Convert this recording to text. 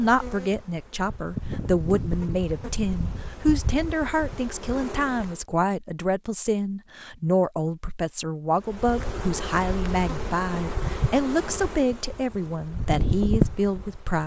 not forget Nick Chopper, the woodman made of tin, Whose tender heart thinks killing time is quite a dreadful sin; Nor old Professor Wogglebug, who's highly magnified, And looks so big to everyone that he is filled with pride.